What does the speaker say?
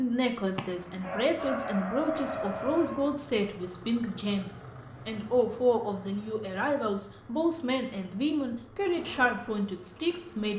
necklaces and bracelets and brooches of rose gold set with pink gems. And all four of the new arrivals, both men and women, carried sharp pointed sticks made